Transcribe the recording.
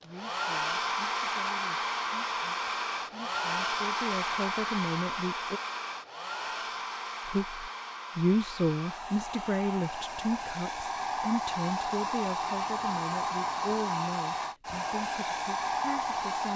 You saw Mr. Grey lift 2 cups and turn toward the alcove at the moment we all know have been critical half of the